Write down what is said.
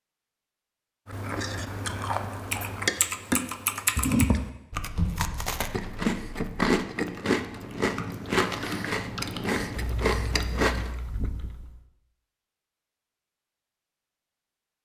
(no speech)